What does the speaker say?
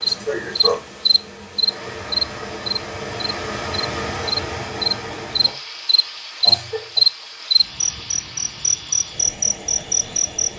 Spray yourself.